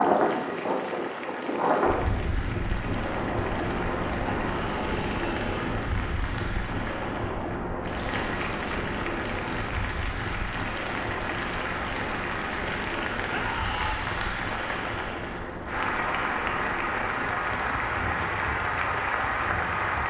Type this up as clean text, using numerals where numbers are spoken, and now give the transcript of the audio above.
(no speech)